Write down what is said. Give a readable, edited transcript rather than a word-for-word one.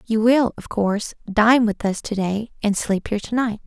You will, of course, dine with us today and sleep here tonight.